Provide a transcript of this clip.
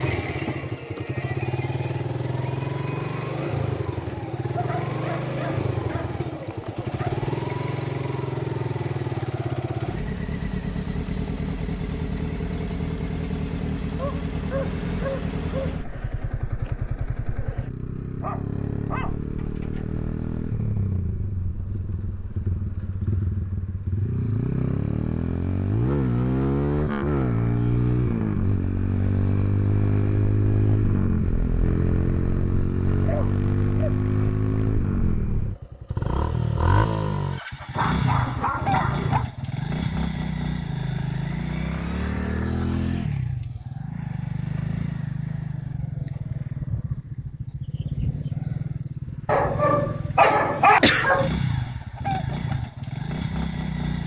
(no speech)